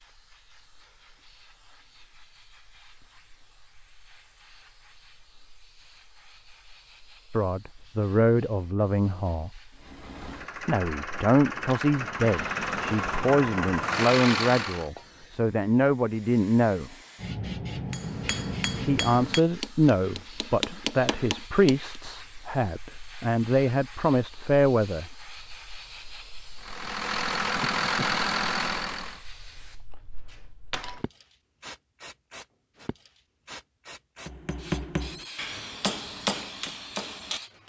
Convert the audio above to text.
Rod, the road of loving heart. No, he don't, 'cause he's dead. She poisoned him slow and gradual, so that nobody didn't know. He answered no, but that his priests had, and they had promised fair weather.